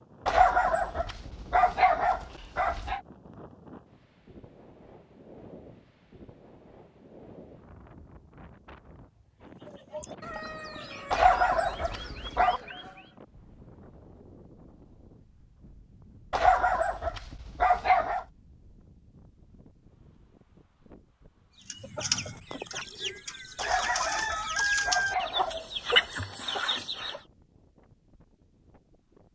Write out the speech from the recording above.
(no speech)